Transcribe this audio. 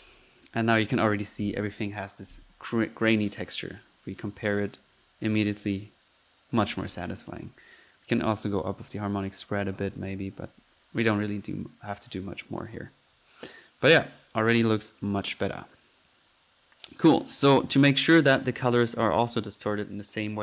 And now you can already see everything has this grainy texture. If we compare it immediately, much more satisfying. We can also go up with the harmonic spread a bit maybe, but we don't really have to do much more here. But yeah, already looks much better. Cool, so to make sure that the colors are also distorted in the same way